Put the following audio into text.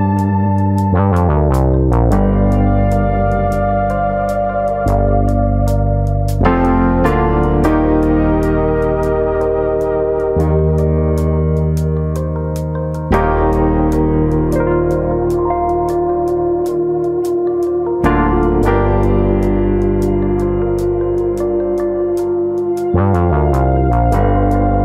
(no speech)